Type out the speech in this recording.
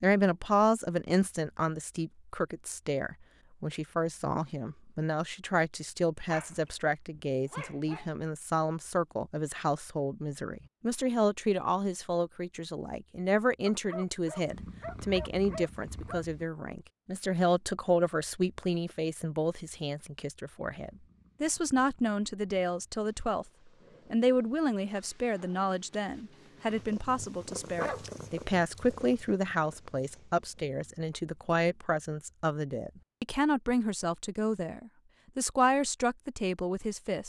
There had been a pause of an instant on the steep, crooked stair when she first saw him, but now she tried to steal past his abstracted gaze and to leave him in the solemn circle of his household misery. Mr. Hill treated all his fellow creatures alike. It never entered into his head to make any difference because of their rank. Mr. Hill took hold of her sweet, pleading face in both his hands and kissed her forehead. This was not known to the Dales till the 12th, and they would willingly have spared the knowledge then, had it been possible to spare it. They passed quickly through the house place, upstairs, and into the quiet presence of the dead. She cannot bring herself to go there. The squire struck the table with his fist.